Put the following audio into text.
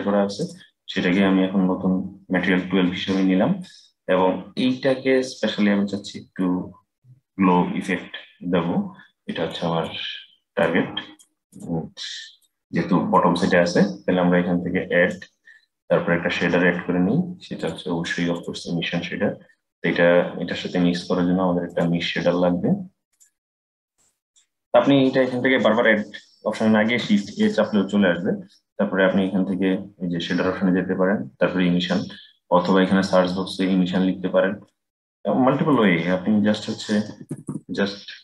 করা আছে সেটাকে আমি এখন নতুন ম্যাটেরিয়াল 12 হিসেবে নিলাম এবং এইটাকে স্পেশালি আমি চাচ্ছি একটু গ্লো ইফেক্ট দেব এটা হচ্ছে আমার টার্গেট যেহেতু বটম সাইডে আছে তাহলে আমরা এখান থেকে অ্যাড তারপর একটা শেডার অ্যাড করে নিই সেটা হচ্ছে অবশ্যই অফকোর্স মিশন শেডার এটার সাথে মিক্স করার জন্য আমাদের একটা মিশ শেডার লাগবে আপনি এটা এখান থেকে বারবার অ্যাড অপশনে না গিয়ে শিফট এ চাপলেও চলে আসবে তারপরে আপনি এখান থেকে এই যে শেডার অপশনে যেতে পারেন তারপরে ইমিশন অথবা এখানে সার্চ বক্সে ইমিশন লিখতে পারেন মাল্টিপল ওয়ে আপনি জাস্ট